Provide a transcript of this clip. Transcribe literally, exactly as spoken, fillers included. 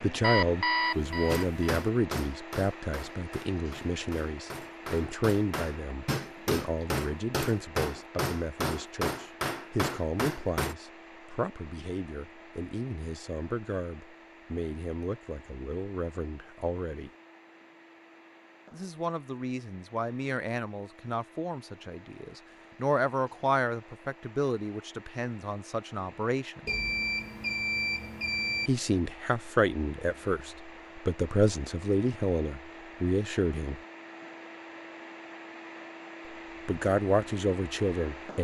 The child was one of the Aborigines baptized by the English missionaries and trained by them in all the rigid principles of the Methodist Church. His calm replies, proper behavior, and even his somber garb made him look like a little reverend already. This is one of the reasons why mere animals cannot form such ideas, nor ever acquire the perfectibility which depends on such an operation. He seemed half frightened at first, but the presence of Lady Helena reassured him. But God watches over children, and